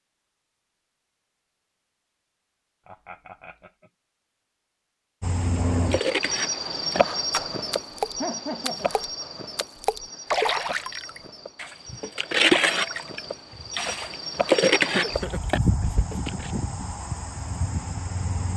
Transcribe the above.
(no speech)